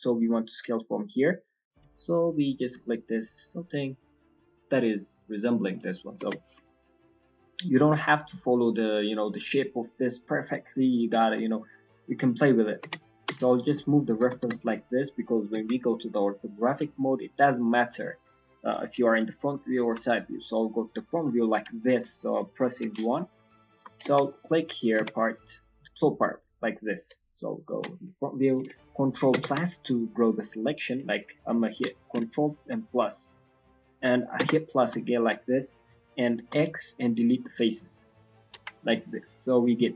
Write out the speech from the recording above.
so we want to scale from here. So we just click this, something that is resembling this one. So you don't have to follow the the shape of this perfectly. You gotta you can play with it. So I'll just move the reference like this, because when we go to the orthographic mode, it doesn't matter if you are in the front view or side view. So I'll go to the front view like this, so pressing 1. So I'll click here the top part like this. So I'll go in the front view, Control plus to grow the selection, like I'm gonna hit Control and plus, and I hit plus again like this, and X and delete the faces like this. So we get